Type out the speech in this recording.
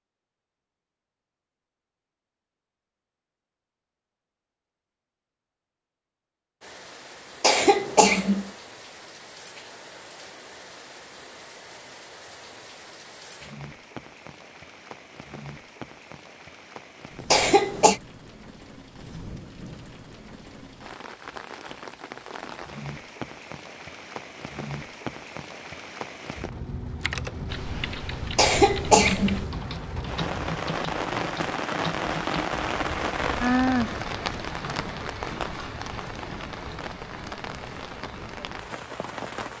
Ah,